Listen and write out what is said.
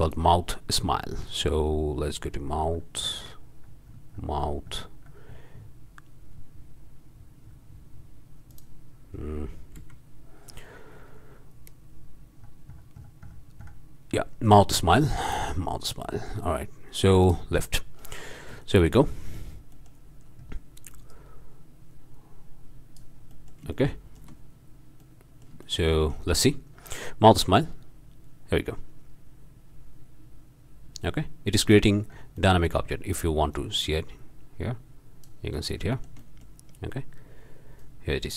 called mouth smile. So let's go to mouth, yeah, mouth smile. All right, so left. So here we go. Okay, so let's see mouth smile. Here we go. Okay, it is creating dynamic object. If you want to see it here, you can see it here. Okay, here it is.